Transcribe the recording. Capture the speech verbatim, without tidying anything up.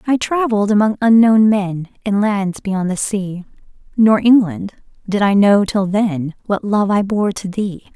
I traveled among unknown men in lands beyond the sea, nor England did I know till then what love I bore to thee.